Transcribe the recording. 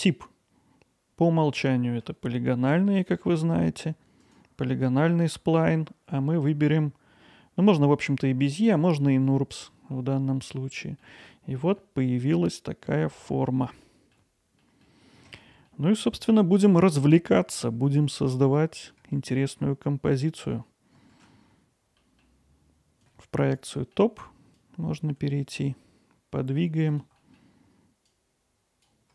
Тип. По умолчанию это полигональные, как вы знаете. Полигональный сплайн. А мы выберем... Ну, можно, в общем-то, и Безье, а можно и NURBS в данном случае. И вот появилась такая форма. Ну и, собственно, будем развлекаться, будем создавать интересную композицию. В проекцию топ можно перейти. Подвигаем.